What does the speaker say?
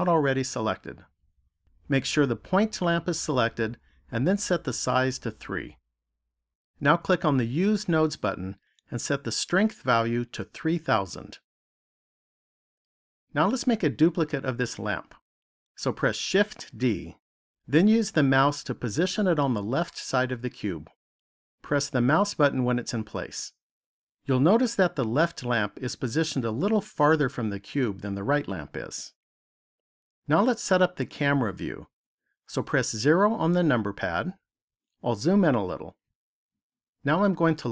not already selected. Make sure the point lamp is selected and then set the size to 3. Now click on the Use Nodes button and set the strength value to 3000. Now let's make a duplicate of this lamp. So press Shift-D. Then use the mouse to position it on the left side of the cube. Press the mouse button when it's in place. You'll notice that the left lamp is positioned a little farther from the cube than the right lamp is. Now let's set up the camera view. So press 0 on the number pad. I'll zoom in a little. Now I'm going to